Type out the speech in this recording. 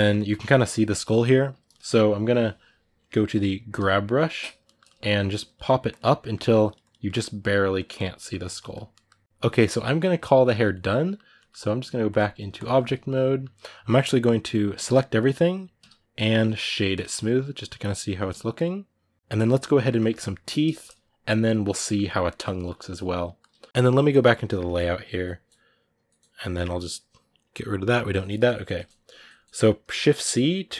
And you can kind of see the skull here. So I'm gonna go to the grab brush and just pop it up until you just barely can't see the skull. Okay, so I'm gonna call the hair done. So I'm just gonna go back into object mode. I'm actually going to select everything and shade it smooth just to kind of see how it's looking. And then let's go ahead and make some teeth, and then we'll see how a tongue looks as well. And then let me go back into the layout here, and then I'll just get rid of that. We don't need that. Okay. So Shift C